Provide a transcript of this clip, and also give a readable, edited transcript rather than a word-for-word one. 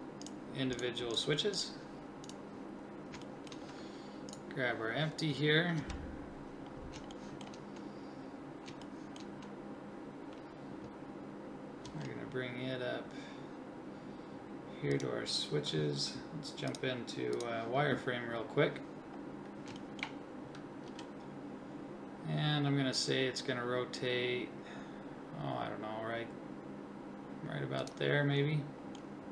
individual switches. Grab our empty here. We're going to bring it up here to our switches. Let's jump into wireframe real quick. And I'm going to say it's going to rotate, oh, I don't know, right about there maybe.